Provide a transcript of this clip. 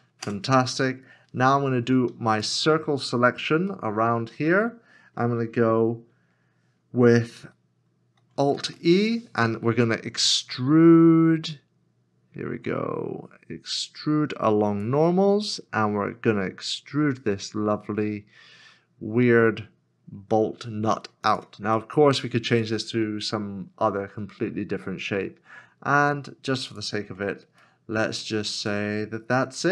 Fantastic. Now I'm going to do my circle selection around here. I'm going to go with Alt-E, and we're going to extrude. Here we go. Extrude along normals, and we're going to extrude this lovely weird bolt nut out. Now, of course, we could change this to some other completely different shape. And just for the sake of it, let's just say that that's it.